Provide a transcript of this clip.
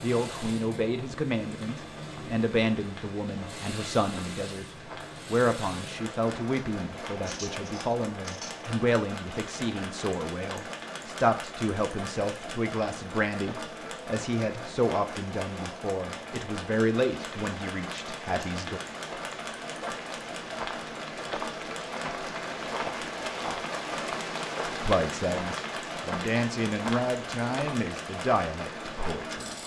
The old queen obeyed his commandment and abandoned the woman and her son in the desert, whereupon she fell to weeping for that which had befallen her, and wailing with exceeding sore wail, stopped to help himself to a glass of brandy, as he had so often done before. It was very late when he reached Hattie's door. Clyde said, "Dancing in ragtime is the dialect of poetry."